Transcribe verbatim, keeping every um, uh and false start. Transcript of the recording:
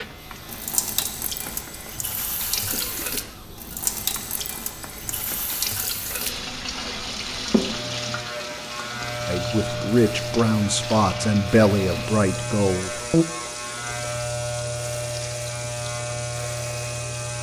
With rich brown spots and belly of bright gold.